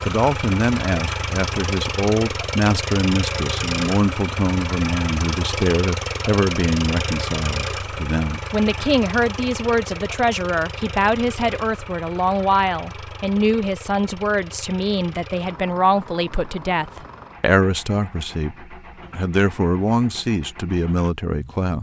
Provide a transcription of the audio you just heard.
Godolphin then asked after his old master and mistress in the mournful tone of a man who despaired of ever being reconciled to them. When the king heard these words of the treasurer, he bowed his head earthward a long while, and knew his son's words to mean that they had been wrongfully put to death. Aristocracy had therefore long ceased to be a military class.